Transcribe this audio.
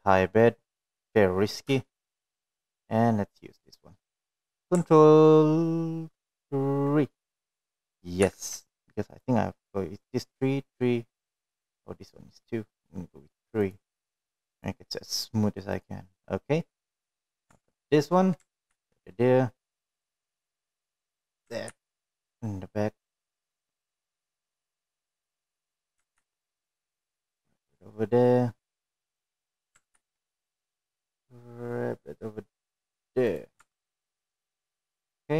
hybrid, very risky. And let's use this one. Control 3. Yes, because I think I've got this 3, 3. Oh, this one is 2. I'm going to go with 3. Make it as smooth as I can. Okay. This one. There. That. In the back. Over there. Wrap it over there. Okay.